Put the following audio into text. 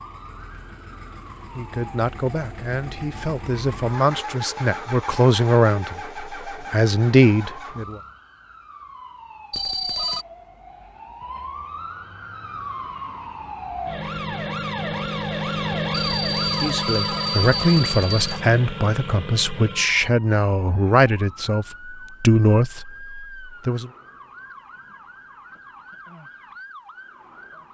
He could not go back, and he felt as if a monstrous net were closing around him, as indeed it was. Peacefully, directly in front of us, and by the compass, which had now righted itself due north, there was